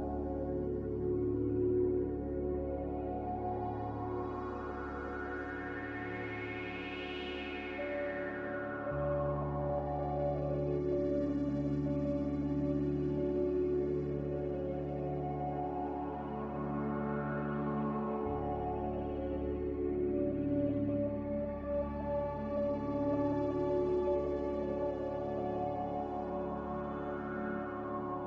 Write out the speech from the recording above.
(no speech)